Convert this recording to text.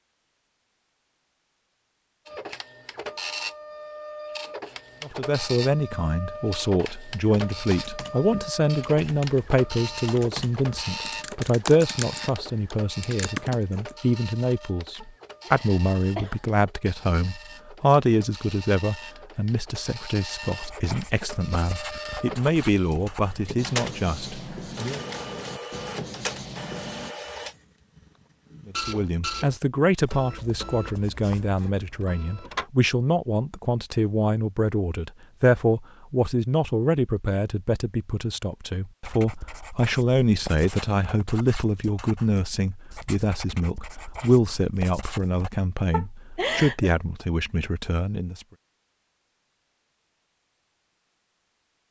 Not a vessel of any kind or sort joined the fleet. I want to send a great number of papers to Lord St. Vincent, but I durst not trust any person here to carry them, even to Naples. Admiral Murray will be glad to get home. Hardy is as good as ever, and Mr. Secretary Scott is an excellent man. It may be law, but it is not just. Mr. William. As the greater part of this squadron is going down the Mediterranean, we shall not want the quantity of wine or bread ordered. Therefore, what is not already prepared had better be put a stop to. For I shall only say that I hope a little of your good nursing with ass's milk will set me up for another campaign, should the Admiralty wish me to return in the spring.